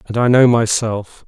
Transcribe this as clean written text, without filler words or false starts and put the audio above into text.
and I know myself,